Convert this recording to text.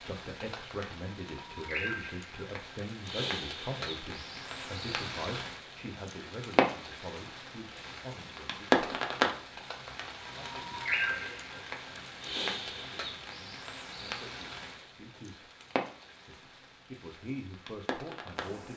Dr. X recommended it to her ladyship to abstain regularly from opium, and this advice she had the resolution to follow with uninterrupted. It was he who first taught my lord to